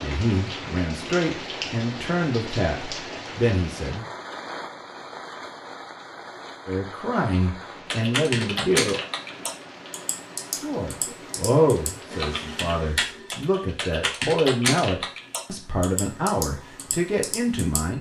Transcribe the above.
And he ran straight and turned with Tat. Then he said, "They're crying and letting the deer roar." "Whoa," says the father, "look at that horrid mallet. It's part of an hour to get into mine."